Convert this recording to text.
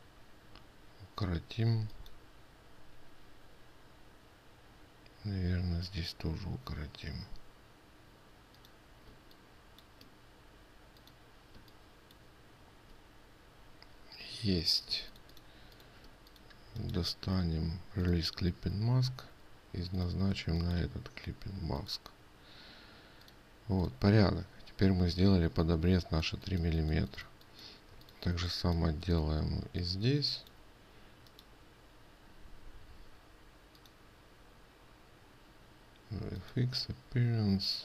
укоротим. Наверное, здесь тоже укоротим. Есть. Достанем Release Clipping Mask и назначим на этот Clipping Mask. Вот, порядок. Теперь мы сделали под обрез наши 3 мм. Так же самое делаем и здесь. FX Appearance.